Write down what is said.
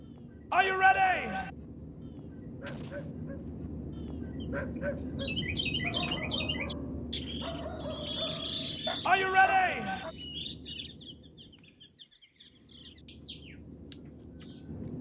Are you ready? Are you ready?